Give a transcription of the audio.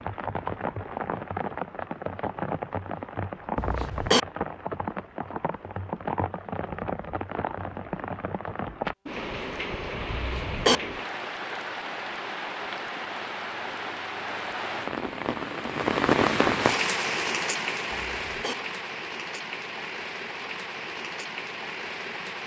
(no speech)